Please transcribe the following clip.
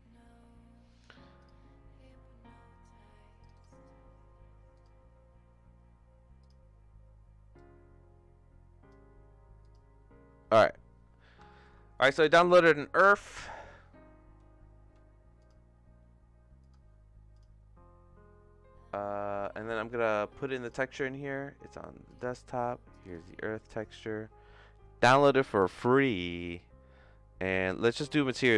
Alright. Alright, so I downloaded an ERF. And then I'm gonna put in the texture in here. It's on the desktop. Here's the earth texture. Download it for free. And let's just do material.